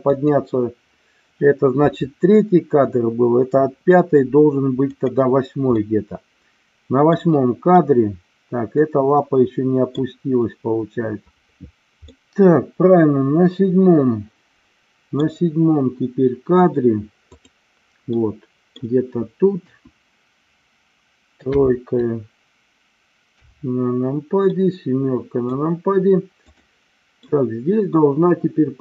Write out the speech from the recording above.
подняться. Это значит 3-й кадр был. Это от 5-й должен быть тогда 8-й где-то. На 8-м кадре. Так, эта лапа еще не опустилась, получается. Так, правильно, на 7-м теперь кадре. Вот, где-то тут. 3 на нампаде, 7 на нампаде. Так, здесь должна теперь